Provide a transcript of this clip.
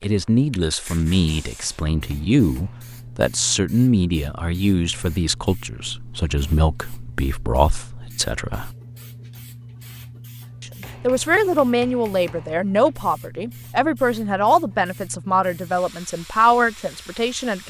It is needless for me to explain to you that certain media are used for these cultures, such as milk, beef broth, etc. There was very little manual labor there, no poverty. Every person had all the benefits of modern developments in power, transportation, and